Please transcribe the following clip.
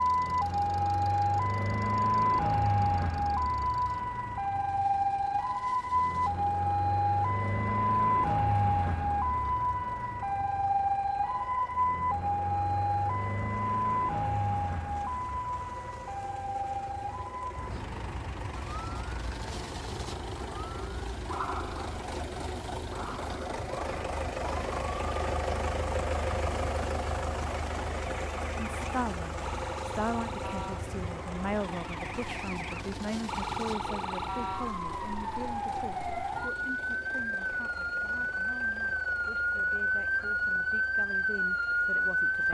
Starlight the cattle stealer, the mail robber, the bushfinder, whose name is notorious over the 3 colonies in New Zealand before, your intimate friend and partner, for like a long night, wished for a bareback horse in the deep gully then, but it wasn't to be.